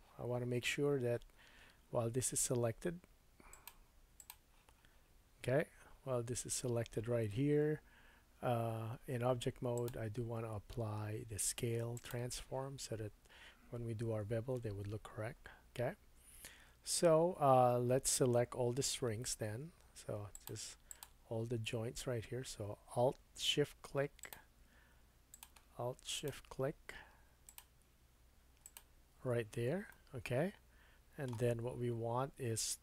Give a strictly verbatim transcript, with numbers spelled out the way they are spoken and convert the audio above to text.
I want to make sure that while this is selected, okay, while this is selected right here, uh, in object mode, I do want to apply the scale transform so that when we do our bevel, they would look correct. Okay, so uh, let's select all the strings then. So just all the joints right here. So Alt Shift click, Alt Shift click right there. Okay, and then what we want is